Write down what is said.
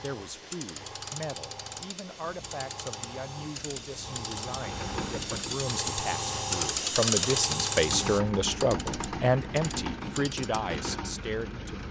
There was food, metal, even artifacts of the unusual Dyson design in the different rooms he passed through from the Dyson's face during the struggle, and empty, frigid eyes stared into